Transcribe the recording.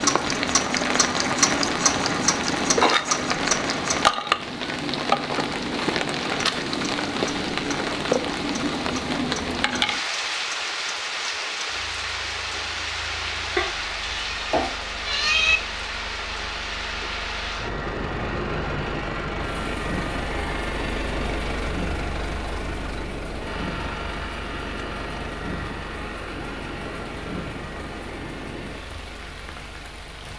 (no speech)